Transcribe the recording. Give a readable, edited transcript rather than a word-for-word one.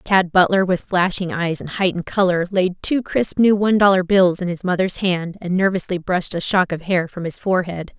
Tad Butler, with flashing eyes and heightened color, laid 2 crisp new $1 bills in his mother's hand and nervously brushed a shock of hair from his forehead.